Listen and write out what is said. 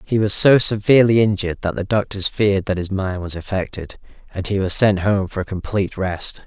He was so severely injured that the doctors feared that his mind was affected, and he was sent home for a complete rest.